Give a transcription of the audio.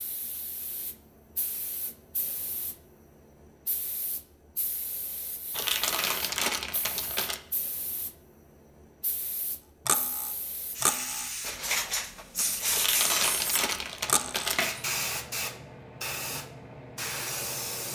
(no speech)